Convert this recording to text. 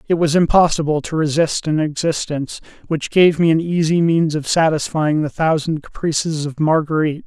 It was impossible to resist an existence which gave me an easy means of satisfying the 1,000 caprices of Marguerite,